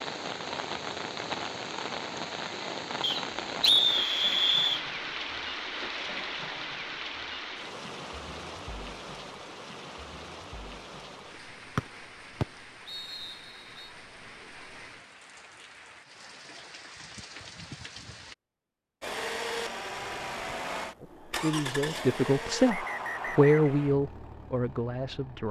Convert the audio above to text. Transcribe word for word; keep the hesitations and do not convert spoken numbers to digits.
It is a difficult to say. Square wheel or a glass of dry.